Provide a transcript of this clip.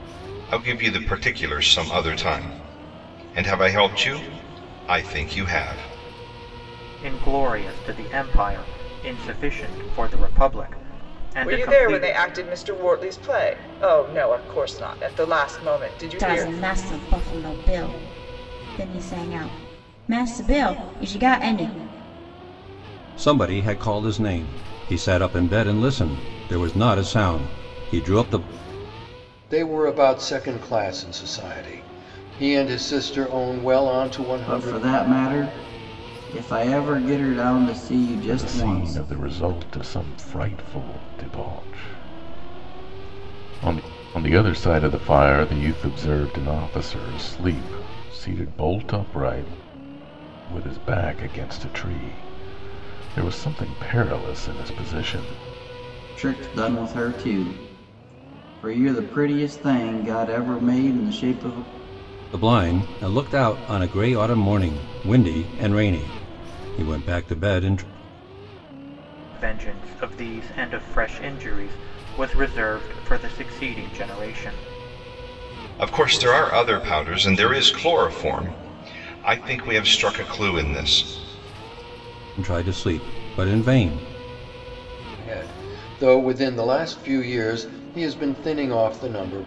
I'll give you the particulars some other time. And have I helped you? I think you have. Inglorious to the Empire, insufficient for the Republic. And were you there when they acted Mr. Wortley's play? Oh, no, of course not. At the last moment, did you hear? That's Master Buffalo Bill. Then he sang out, Master Bill, if you got any. Somebody had called his name. He sat up in bed and listened. There was not a sound. He drew up the... They were about second class in society. He and his sister owned well on to 100... But for that matter, if I ever get her down to see you just once... of the result of some frightful debauch. On the other side of the fire, the youth observed an officer asleep, seated bolt upright, with his back against a tree. There was something perilous in his position. Trick's done with her too. For you're the prettiest thing God ever made in the shape of a... The blind and looked out on a gray autumn morning, windy and rainy. He went back to bed and... Vengeance of these and of fresh injuries was reserved for the succeeding generation. Of course there are other powders and there is chloroform. I think we have struck a clue in this. And tried to sleep, but in vain. Though within the last few years he has been thinning off the number